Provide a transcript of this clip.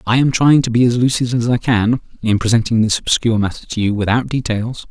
I am trying to be as lucid as I can in presenting this obscure matter to you without details,